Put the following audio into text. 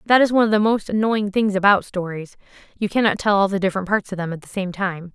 That is one of the most annoying things about stories. You cannot tell all the different parts of them at the same time.